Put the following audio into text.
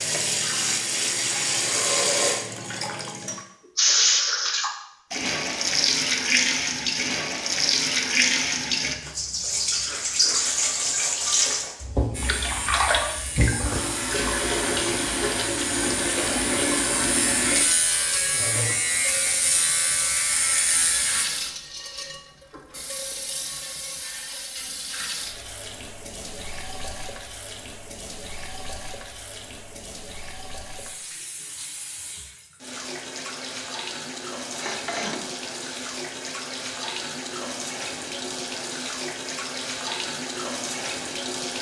(no speech)